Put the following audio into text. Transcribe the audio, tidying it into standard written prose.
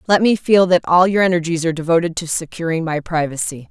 Let me feel that all your energies are devoted to securing my privacy.